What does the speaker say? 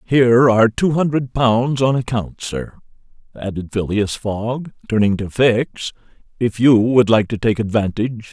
"Here are 200 pounds on account, sir," added Phileas Fogg, turning to Fix, "if you would like to take advantage